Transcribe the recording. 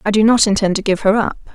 I do not intend to give her up.